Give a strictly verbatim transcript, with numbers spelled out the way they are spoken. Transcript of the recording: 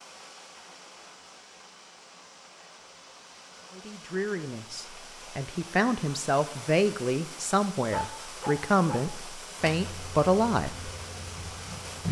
Dreariness, and he found himself vaguely somewhere, recumbent, faint but alive.